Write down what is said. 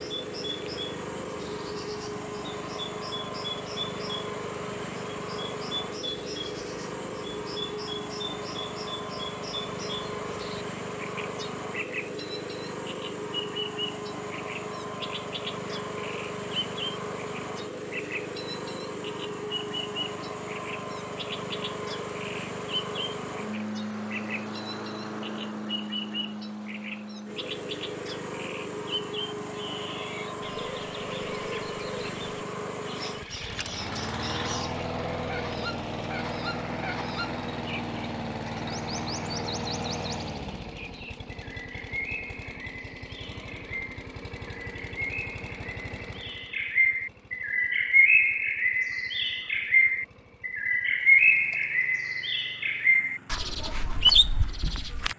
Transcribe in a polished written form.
(no speech)